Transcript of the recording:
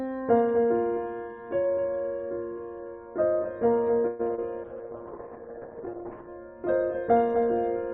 (no speech)